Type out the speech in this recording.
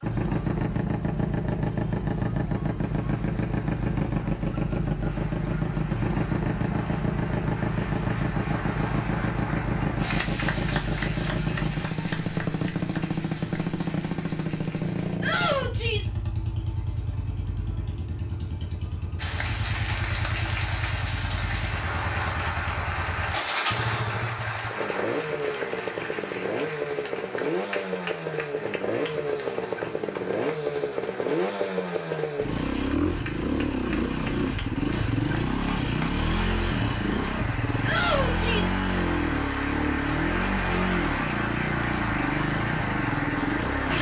Oh, jeez! Oh, jeez!